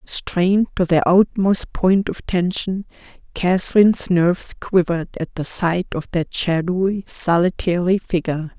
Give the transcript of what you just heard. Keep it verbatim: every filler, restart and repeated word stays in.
Strained to their utmost point of tension, Catherine's nerves quivered at the sight of that shadowy, solitary figure.